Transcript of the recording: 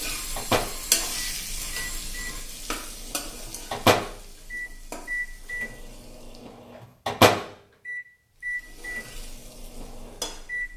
(no speech)